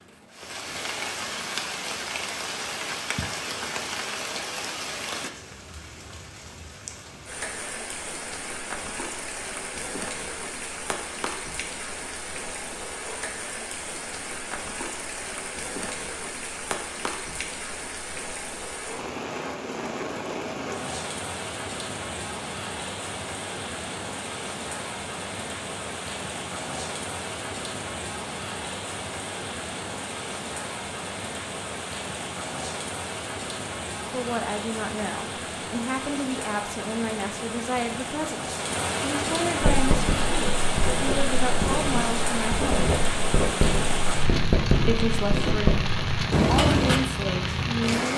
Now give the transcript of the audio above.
What I do not know, and happened to be absent when my master desired her presence. He inquired by a Mr. Peace, that he lived about 12 miles from my home. It was left free. All the slaves,